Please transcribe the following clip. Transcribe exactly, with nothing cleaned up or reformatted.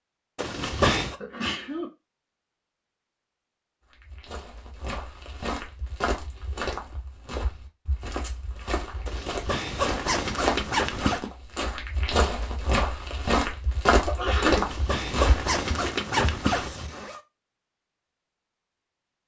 (no speech)